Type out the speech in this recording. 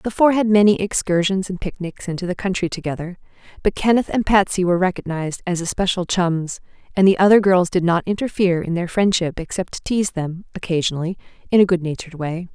The four had many excursions and picnics into the country together, but Kenneth and Patsy were recognized as especial chums, and the other girls did not interfere in their friendship except to tease them, occasionally, in a good-natured way.